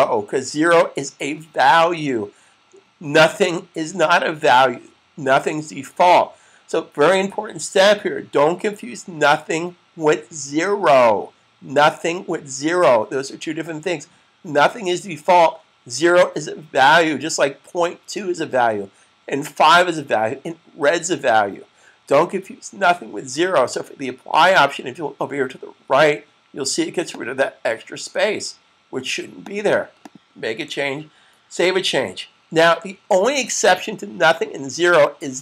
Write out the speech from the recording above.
because 0 is a value. Nothing is not a value. Nothing's default. So very important step here. Don't confuse nothing with 0. Nothing with 0. Those are two different things. Nothing is default. 0 is a value, just like 0.2 is a value, and 5 is a value, and red's a value. Don't confuse nothing with 0. So for the apply option, if you look over here to the right, you'll see it gets rid of that extra space, which shouldn't be there. Make a change, save a change. Now, the only exception to nothing and 0 is